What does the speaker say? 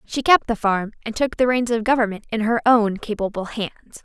She kept the farm and took the reins of government in her own capable hands.